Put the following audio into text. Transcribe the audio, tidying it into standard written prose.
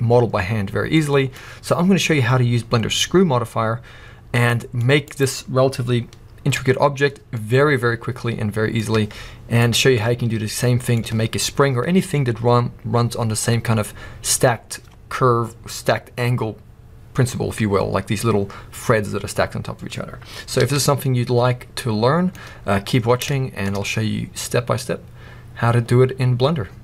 model by hand very easily. So I'm going to show you how to use Blender's screw modifier and make this relatively intricate object very, very quickly and very easily, and show you how you can do the same thing to make a spring or anything that runs on the same kind of stacked curve, stacked angle principle, if you will, like these little threads that are stacked on top of each other. So if this is something you'd like to learn, keep watching and I'll show you step by step how to do it in Blender.